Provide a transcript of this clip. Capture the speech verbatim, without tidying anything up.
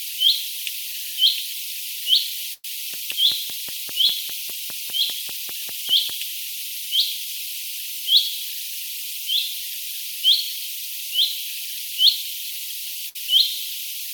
(no speech)